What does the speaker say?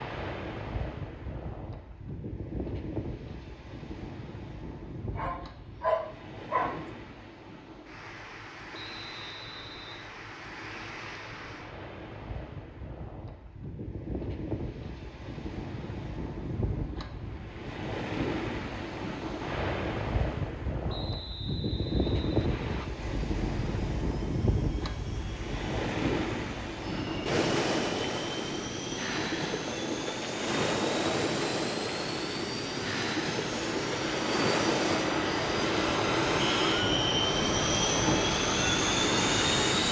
(no speech)